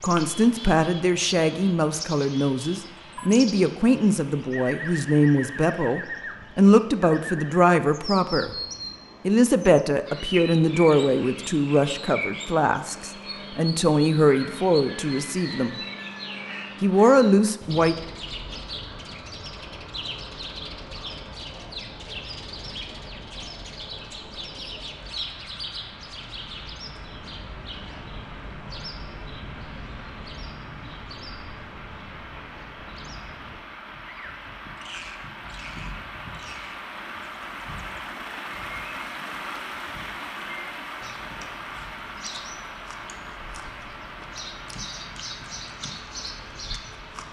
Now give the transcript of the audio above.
Constance patted their shaggy, mouse-colored noses, made the acquaintance of the boy, whose name was Beppo, and looked about for the driver proper. Elisabetta appeared in the doorway with 2 rush-covered flasks, and Tony hurried forward to receive them. He wore a loose white